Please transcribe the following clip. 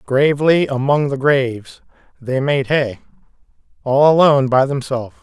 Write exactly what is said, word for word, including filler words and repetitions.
Gravely among the graves they made hay, all alone by themselves.